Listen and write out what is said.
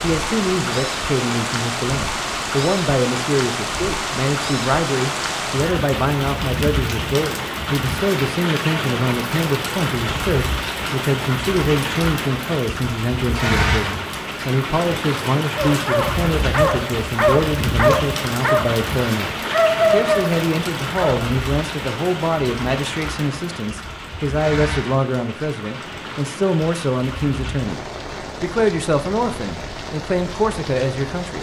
He has 2 means of extricating me from this dilemma. The one by a mysterious escape, managed through bribery, the other by buying off my judges with gold. He bestowed the same attention upon the canvas front of his shirt, which had considerably changed in color since his entrance into the prison, and he polished his varnished boots with a corner of a handkerchief embroidered with initials pronounced by a coronet. Scarcely had he entered the hall when he glanced at the whole body of magistrates and assistants. His eye rested longer on the president, and still more so on the king's attorney. Declared yourself an orphan, and claimed Corsica as your country.